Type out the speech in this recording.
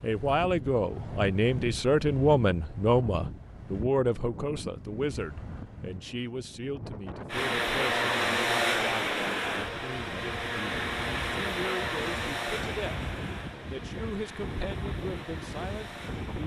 A while ago, I named a certain woman, Noma, the ward of Hokosa, the wizard, and she was sealed to me to fill the place that Shu, his companion, who had been silent,